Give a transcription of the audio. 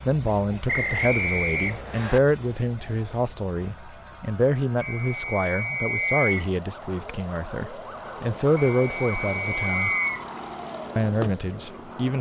Then Balin took up the head of the lady, and bare it with him to his hostelry, and there he met with his squire, that was sorry he had displeased King Arthur. And so they rode forth out of the town by an hermitage, even